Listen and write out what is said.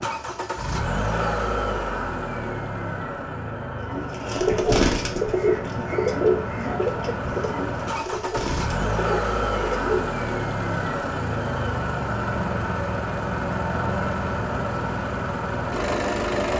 (no speech)